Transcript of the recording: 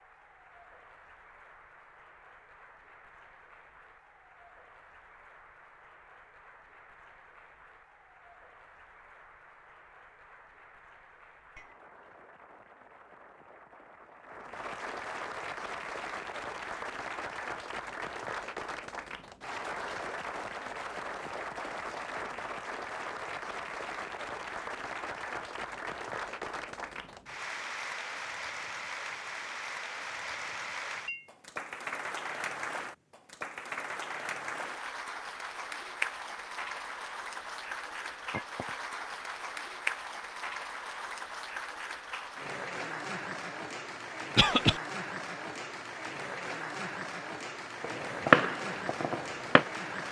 (no speech)